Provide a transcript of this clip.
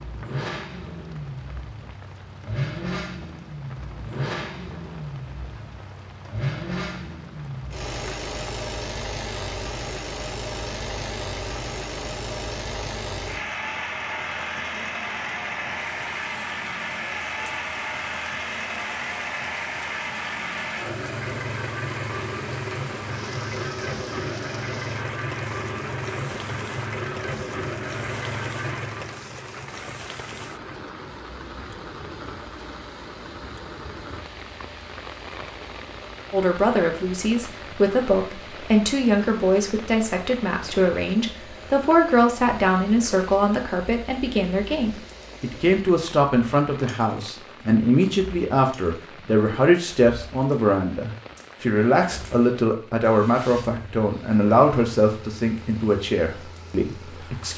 older brother of Lucy's, with a book, and 2 younger boys with dissected maps to arrange, the 4 girls sat down in a circle on the carpet and began their game. It came to a stop in front of the house, and immediately after, there were hurried steps on the veranda. She relaxed a little at our matter-of-fact tone and allowed herself to sink into a chair. "Excuse